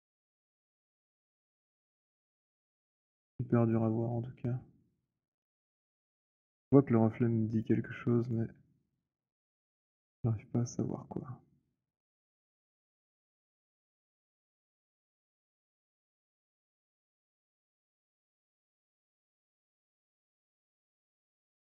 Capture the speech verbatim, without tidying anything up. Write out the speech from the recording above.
Super dur à voir en tout cas. Je vois que le reflet me dit quelque chose, mais j'arrive pas à savoir quoi.